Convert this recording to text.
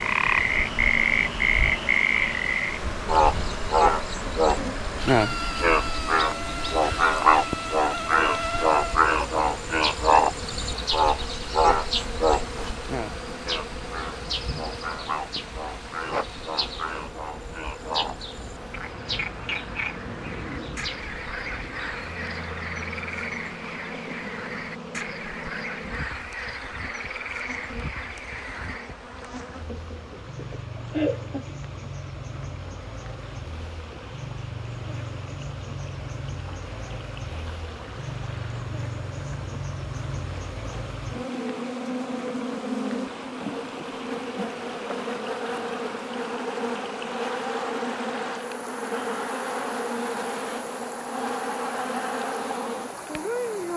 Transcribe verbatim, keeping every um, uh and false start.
Ah.